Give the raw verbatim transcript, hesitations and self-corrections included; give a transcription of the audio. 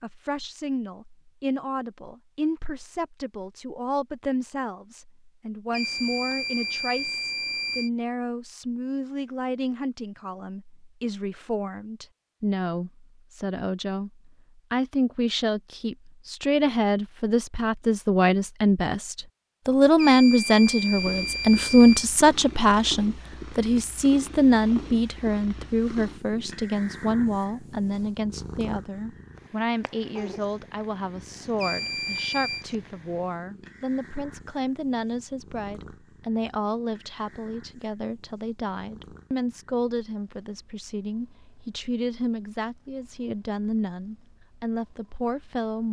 a fresh signal, inaudible, imperceptible to all but themselves, and once more, in a trice, the narrow, smoothly gliding hunting column is reformed. "No," said Ojo. "I think we shall keep straight ahead, for this path is the widest and best." The little man resented her words and flew into such a passion that he seized the nun, beat her, and threw her first against one wall and then against the other. "When I am eight years old, I will have a sword, a sharp tooth of war." Then the prince claimed the nun as his bride, and they all lived happily together till they died. The men scolded him for this proceeding. He treated him exactly as he had done the nun, and left the poor fellow